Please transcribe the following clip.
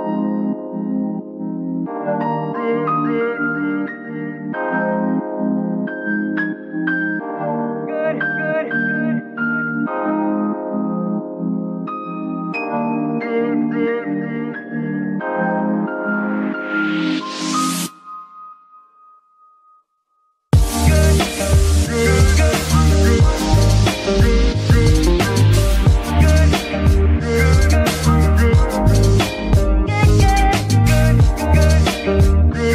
(no speech)